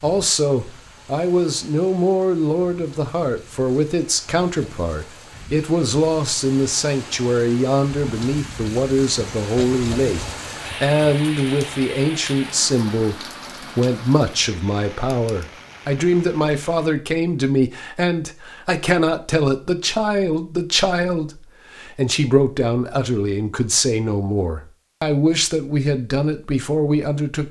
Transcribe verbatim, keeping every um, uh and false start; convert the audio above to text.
Also, I was no more Lord of the heart, for with its counterpart, it was lost in the sanctuary yonder beneath the waters of the holy lake, and with the ancient symbol went much of my power. I dreamed that my father came to me, and I cannot tell it, the child, the child. And she broke down utterly and could say no more. I wish that we had done it before we undertook